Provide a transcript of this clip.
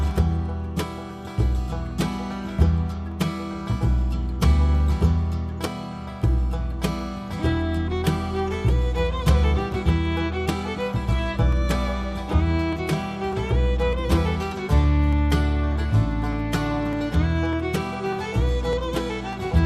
(no speech)